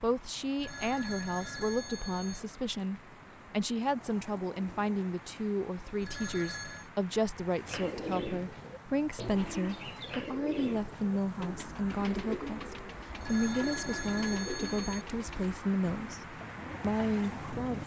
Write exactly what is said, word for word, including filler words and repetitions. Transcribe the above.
Both she and her house were looked upon with suspicion, and she had some trouble in finding the two or three teachers of just the right sort to help her. Frank Spencer had already left the Mill House and gone to Hilcrest, and McGinnis was well enough to go back to his place in the mills. "My father